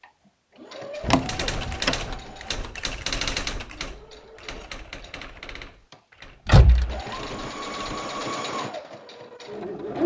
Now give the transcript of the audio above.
(no speech)